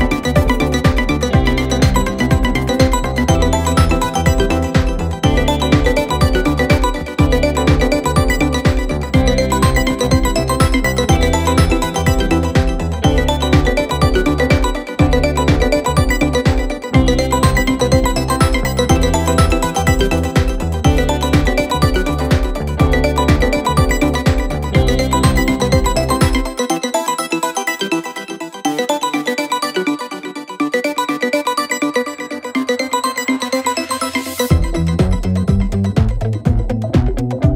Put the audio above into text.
(no speech)